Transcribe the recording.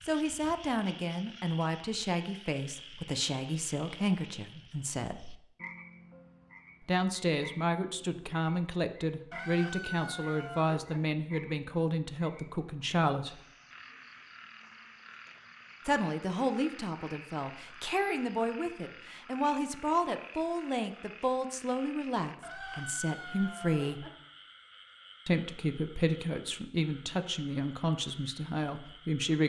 So he sat down again and wiped his shaggy face with a shaggy silk handkerchief and said, Downstairs, Margaret stood calm and collected, ready to counsel or advise the men who had been called in to help the cook and Charlotte. Suddenly, the whole leaf toppled and fell, carrying the boy with it, and while he sprawled at full length, the fold slowly relaxed and set him free. Attempt to keep her petticoats from even touching the unconscious Mr. Hale, whom she